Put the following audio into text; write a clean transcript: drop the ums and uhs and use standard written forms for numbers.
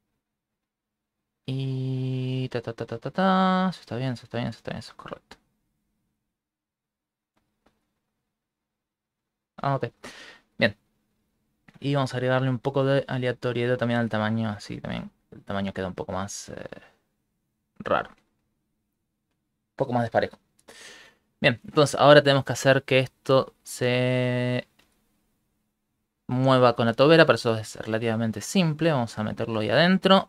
Y Eso está bien, eso está bien, eso es correcto. Ok, bien. Y vamos a agregarle un poco de aleatoriedad también al tamaño, así también el tamaño queda un poco más raro. Un poco más desparejo. Bien, entonces ahora tenemos que hacer que esto se mueva con la tobera, pero eso es relativamente simple. Vamos a meterlo ahí adentro.